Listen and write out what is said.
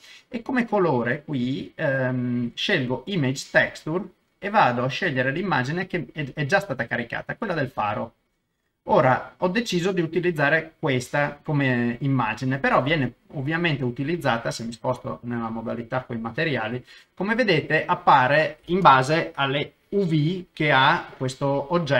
E come colore qui scelgo Image Texture e vado a scegliere l'immagine che è già stata caricata, quella del faro. Ora ho deciso di utilizzare questa come immagine, però viene ovviamente utilizzata, se mi sposto nella modalità con i materiali, come vedete appare in base alle UV che ha questo oggetto